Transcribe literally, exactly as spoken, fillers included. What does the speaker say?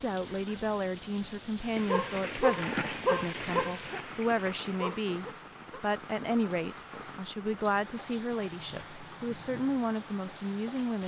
doubt Lady Bellair deems her companion so at present," said Miss Temple, "whoever she may be; but, at any rate, I shall be glad to see her ladyship, who is certainly one of the most amusing women